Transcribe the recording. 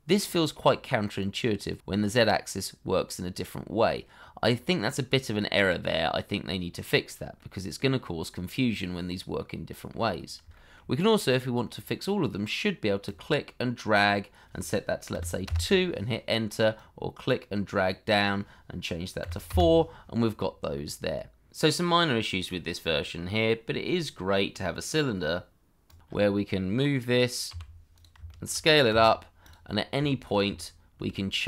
This feels quite counterintuitive when the Z-axis works in a different way. I think that's a bit of an error there. I think they need to fix that because it's going to cause confusion when these work in different ways. We can also, if we want to fix all of them, should be able to click and drag and set that to, let's say, 2 and hit enter, or click and drag down and change that to 4, and we've got those there. So some minor issues with this version here, but it is great to have a cylinder where we can move this and scale it up, and at any point we can change